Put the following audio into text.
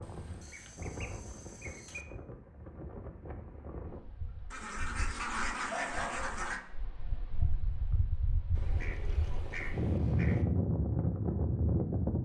(no speech)